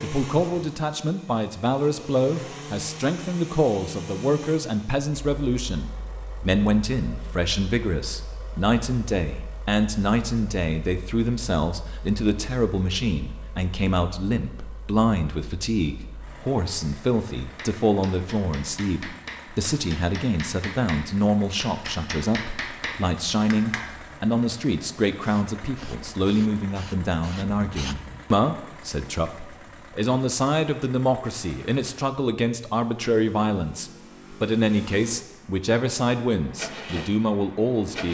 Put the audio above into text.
The Pulkovo detachment, by its valorous blow, has strengthened the cause of the workers' and peasants' revolution. Men went in, fresh and vigorous, night and day they threw themselves into the terrible machine and came out limp, blind with fatigue, hoarse and filthy, to fall on the floor and sleep. The city had again settled down to normal shop shutters up, lights shining, and on the streets great crowds of people slowly moving up and down and arguing. Said Trupp, is on the side of the democracy in its struggle against arbitrary violence. But in any case, whichever side wins, the Duma will always be